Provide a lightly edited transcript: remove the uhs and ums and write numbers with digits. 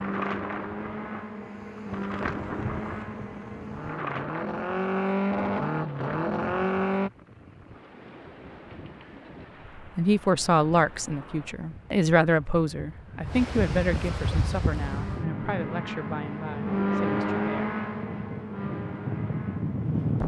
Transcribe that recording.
And he foresaw larks in the future. Is rather a poser. I think you had better give her some supper now, and a private lecture by and by, said Mr. Bear.